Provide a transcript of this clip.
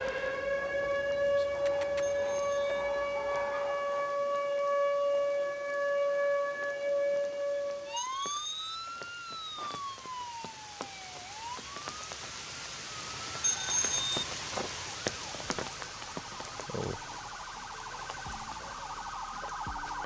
Oh.